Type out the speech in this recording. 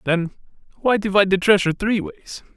Then why divide the treasure 3 ways?